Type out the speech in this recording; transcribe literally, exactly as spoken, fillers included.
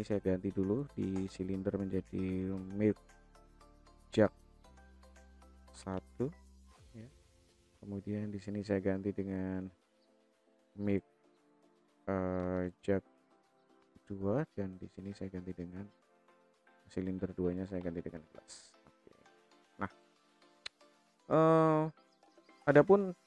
Saya ganti dulu di silinder menjadi milk jug satu ya. Kemudian di sini saya ganti dengan milk uh, jug dua, dan di sini saya ganti dengan silinder duanya saya ganti dengan gelas. Oke. Nah, uh, adapun